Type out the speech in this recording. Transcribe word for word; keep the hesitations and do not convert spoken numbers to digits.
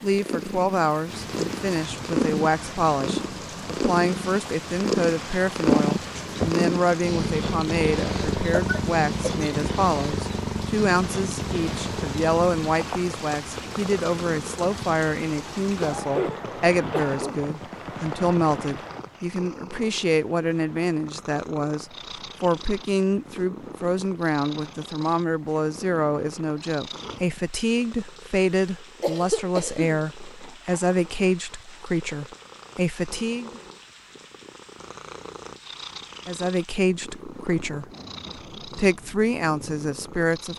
Leave for twelve hours and finish with a wax polish, applying first a thin coat of paraffin oil and then rubbing with a pomade of prepared wax made as follows. Two ounces each of yellow and white beeswax heated over a slow fire in a clean vessel, agate beer is good, until melted. You can appreciate what an advantage that was, for picking through frozen ground with the thermometer below zero is no joke. A fatigued, faded, lusterless air, as of a caged creature. A fatigued, as of a caged creature. Take three ounces of spirits of